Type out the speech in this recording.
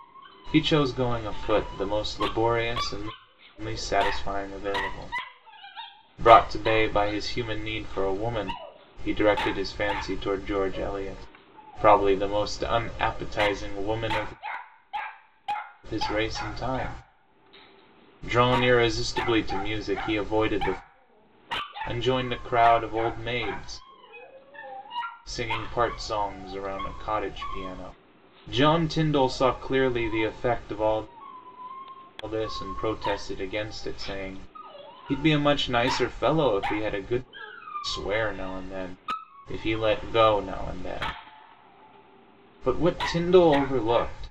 He chose going afoot, the most laborious and least satisfying available. Brought to bay by his human need for a woman, he directed his fancy toward George Eliot, probably the most unappetizing woman of his race and time. Drawn irresistibly to music, he avoided the and joined a crowd of old maids, singing part songs around a cottage piano. John Tyndall saw clearly the effect of all this and protested against it, saying he'd be a much nicer fellow if he had a good swear now and then, if he let go now and then. But what Tyndall overlooked